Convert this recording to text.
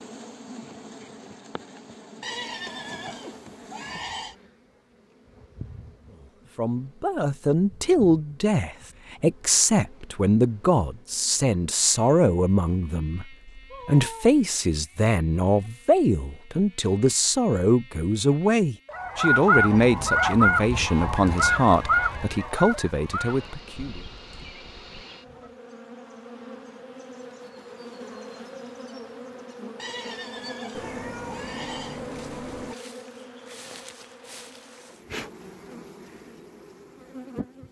From birth until death, except when the gods send sorrow among them, and faces then are veiled until the sorrow goes away. She had already made such innovation upon his heart that he cultivated her with peculiar...